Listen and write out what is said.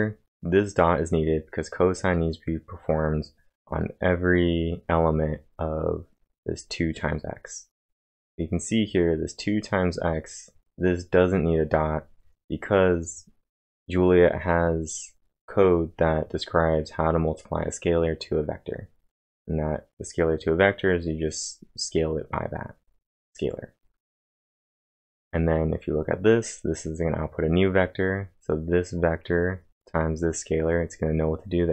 this dot is needed because cosine needs to be performed on every element of this 2 times x. You can see here this 2 times x, this doesn't need a dot because Juliet has code that describes how to multiply a scalar to a vector. And that the scalar to a vector is you just scale it by that scalar. And then if you look at this is going to output a new vector. So this vector times this scalar, it's going to know what to do.